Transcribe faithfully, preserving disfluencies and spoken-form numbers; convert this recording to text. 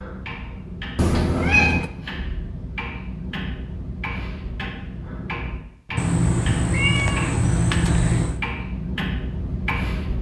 (no speech)